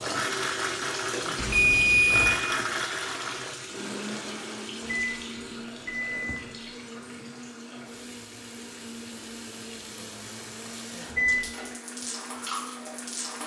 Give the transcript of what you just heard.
(no speech)